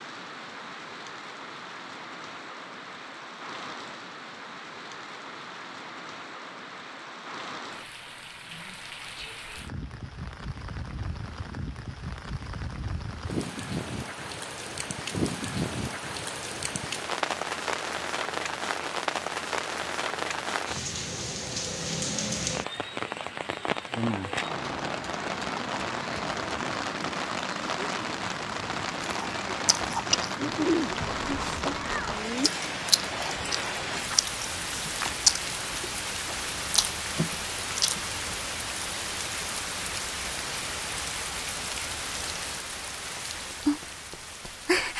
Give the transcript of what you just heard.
(no speech)